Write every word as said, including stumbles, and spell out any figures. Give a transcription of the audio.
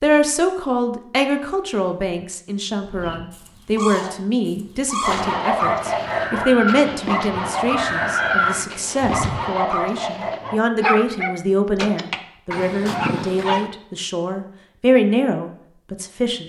There are so-called agricultural banks in Champaran. They were, to me, disappointing efforts, if they were meant to be demonstrations of the success of cooperation. Beyond the grating was the open air, the river, the daylight, the shore, very narrow, but sufficient.